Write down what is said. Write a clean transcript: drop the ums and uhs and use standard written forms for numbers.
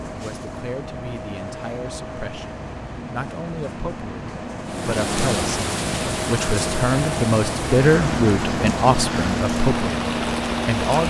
was declared to be the entire suppression, not only of popery, but of prelacy, which was termed the most bitter root and offspring of popery, and all